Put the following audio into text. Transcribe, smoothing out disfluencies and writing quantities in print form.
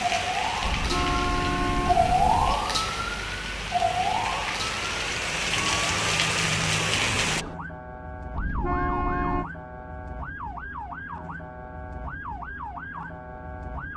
(no speech)